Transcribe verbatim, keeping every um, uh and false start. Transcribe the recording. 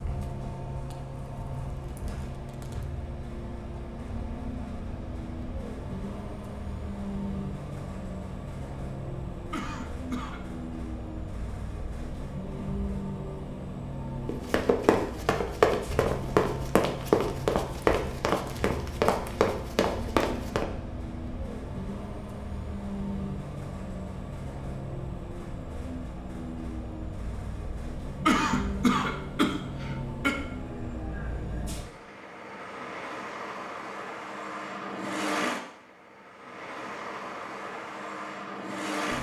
(no speech)